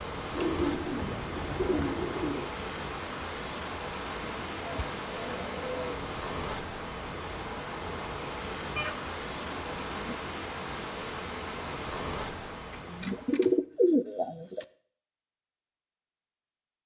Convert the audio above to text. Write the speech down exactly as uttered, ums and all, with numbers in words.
(no speech)